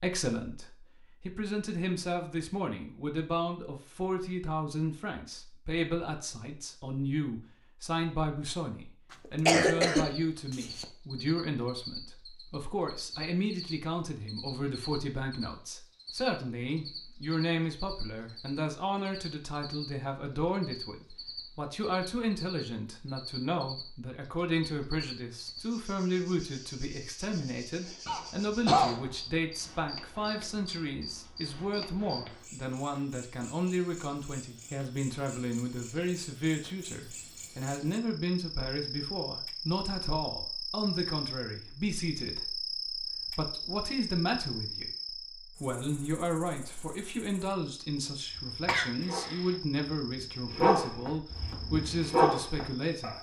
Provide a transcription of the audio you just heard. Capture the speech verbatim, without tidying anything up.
Excellent. He presented himself this morning with a bond of forty thousand francs, payable at sight on you, signed by Busoni, and returned by you to me, with your endorsement. Of course, I immediately counted him over the forty banknotes. Certainly, your name is popular, and does honor to the title they have adorned it with. But you are too intelligent not to know that according to a prejudice too firmly rooted to be exterminated, a nobility which dates back five centuries is worth more than one that can only reckon twenty. He has been traveling with a very severe tutor, and has never been to Paris before. Not at all. On the contrary, be seated. But what is the matter with you? Well, you are right, for if you indulged in such reflections, you would never risk your principal, which is to the speculator.